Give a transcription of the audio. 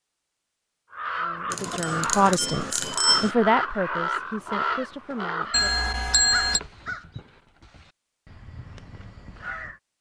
with the German Protestants, and for that purpose he sent Christopher Mount